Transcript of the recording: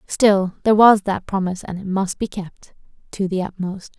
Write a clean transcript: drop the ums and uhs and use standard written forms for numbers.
Still, there was that promise, and it must be kept to the utmost.